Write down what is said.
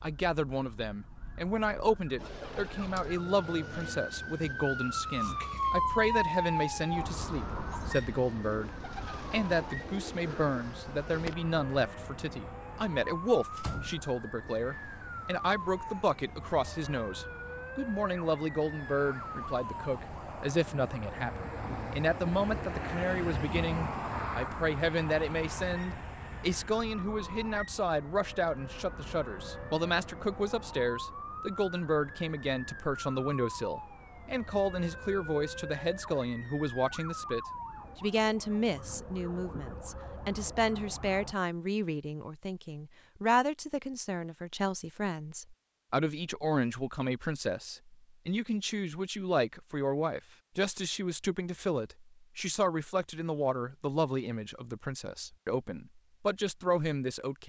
I gathered one of them, and when I opened it, there came out a lovely princess with a golden skin. "I pray that heaven may send you to sleep," said the golden bird, "and that the goose may burn so that there may be none left for Titty." "I met a wolf," she told the bricklayer, "and I broke the bucket across his nose." "Good morning, lovely golden bird," replied the cook, as if nothing had happened. And at the moment that the canary was beginning, "I pray heaven that it may send," a scullion who was hidden outside rushed out and shut the shutters. While the master cook was upstairs, the golden bird came again to perch on the windowsill, and called in his clear voice to the head scullion who was watching the spit. She began to miss new movements, and to spend her spare time rereading or thinking, rather to the concern of her Chelsea friends. "Out of each orange will come a princess, and you can choose which you like for your wife." Just as she was stooping to fill it, she saw reflected in the water the lovely image of the princess. "Open, but just throw him this oat cake."